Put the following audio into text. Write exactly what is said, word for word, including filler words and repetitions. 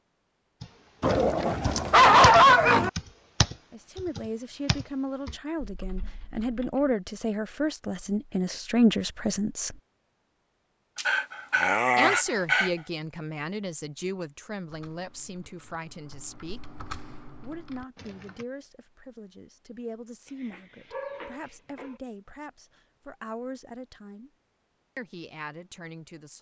as timidly as if she had become a little child again, and had been ordered to say her first lesson in a stranger's presence. "Answer," he again commanded, as the Jew with trembling lips seemed too frightened to speak. Would it not be the dearest of privileges to be able to see Margaret, perhaps every day, perhaps for hours at a time? He added, turning to the